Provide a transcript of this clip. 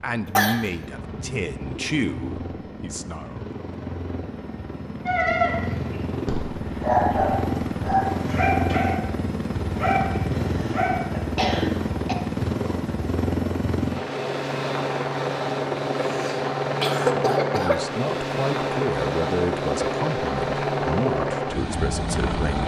And made of tin, too, he snarled. It was not quite clear whether it was a compliment or not to express it so plainly.